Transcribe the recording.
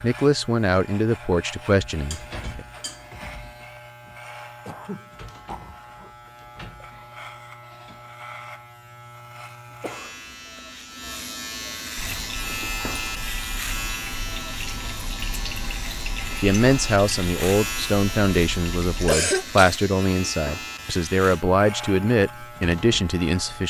Nicholas went out into the porch to question him. The immense house on the old stone foundations was of wood, plastered only inside, as they were obliged to admit, in addition to the insufficient